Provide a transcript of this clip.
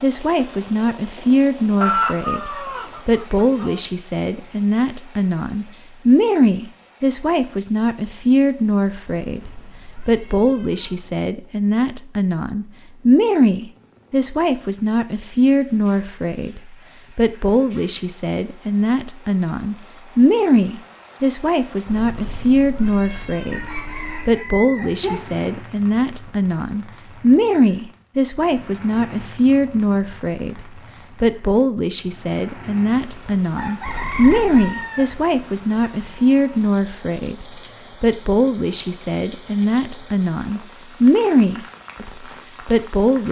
His wife was not afeard nor afraid, but boldly she said, and that anon, Mary! His wife was not afeard nor afraid, but boldly she said, and that anon, Mary! His wife was not afeard nor afraid, but boldly she said, and that anon, Mary! His wife was not afeard nor afraid, but boldly she said, and that anon, Mary! His wife was not afeard nor afraid, but boldly she said, and that anon, Mary! His wife was not afeard nor afraid, but boldly she said, and that anon, Mary! But boldly